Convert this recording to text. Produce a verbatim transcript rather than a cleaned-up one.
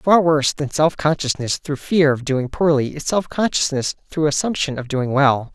Far worse than self-consciousness through fear of doing poorly is self-consciousness through assumption of doing well.